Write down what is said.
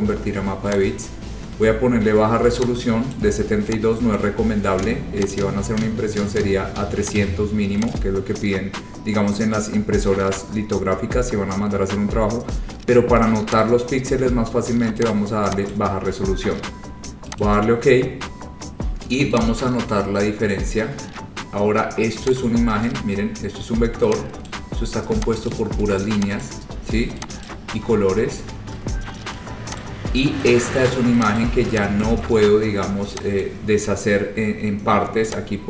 convertir a mapa de bits. Voy a ponerle baja resolución de 72, no es recomendable. Si van a hacer una impresión sería a 300 mínimo, que es lo que piden, digamos, en las impresoras litográficas si van a mandar a hacer un trabajo. Pero para notar los píxeles más fácilmente vamos a darle baja resolución. Voy a darle OK y vamos a notar la diferencia. Ahora esto es una imagen, miren, esto es un vector, esto está compuesto por puras líneas, ¿sí? Y colores. Y esta es una imagen que ya no puedo, digamos, deshacer en partes. Aquí